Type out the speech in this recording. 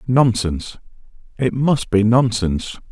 Nonsense. It must be nonsense.